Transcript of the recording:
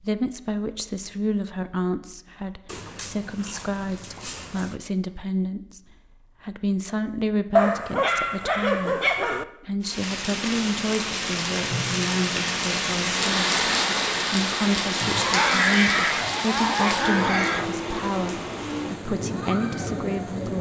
limits by which this rule of her aunt's had circumscribed Margaret's independence had been silently rebelled against at the time, and she had doubly enjoyed the free will of the landlord called Walsall, and the confidence which they parented, having often boasted his power of putting any disagreeable